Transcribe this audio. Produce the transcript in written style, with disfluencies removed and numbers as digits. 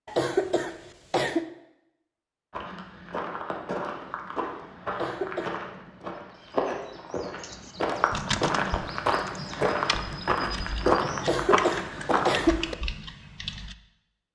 (no speech)